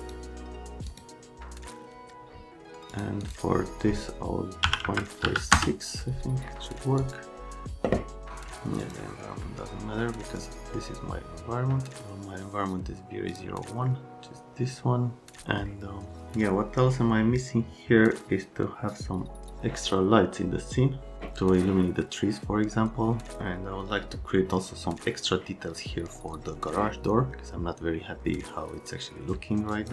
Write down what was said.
And for this I'll 0.46, I think it should work. Yeah, the environment doesn't matter because this is my environment. My environment is VRE01, which is this one. And yeah, what else am I missing here is to have some extra lights in the scene to illuminate the trees, for example. And I would like to create also some extra details here for the garage door, because I'm not very happy how it's actually looking right now.